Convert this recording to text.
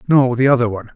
No, the other one.